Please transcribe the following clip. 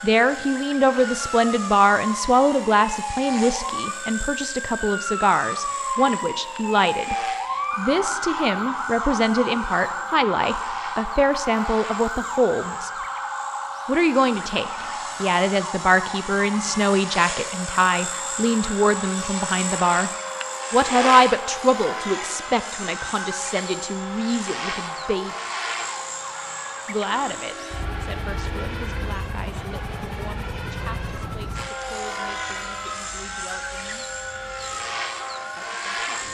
There, he leaned over the splendid bar and swallowed a glass of plain whiskey and purchased a couple of cigars, one of which he lighted. This, to him, represented in part high life, a fair sample of what the holds. "What are you going to take?" he added as the barkeeper, in snowy jacket and tie, leaned toward them from behind the bar. "What had I but trouble to expect when I condescended to reason with a babe?" "Glad of it," said Percival, his black eyes lit with the warmth which half his place the cold make believe that easily dwelt in him.